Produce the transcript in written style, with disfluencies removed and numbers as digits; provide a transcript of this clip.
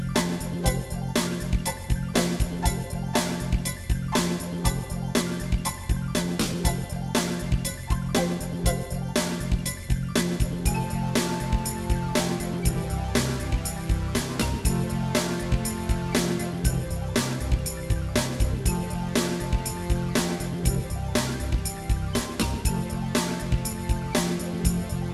(no speech)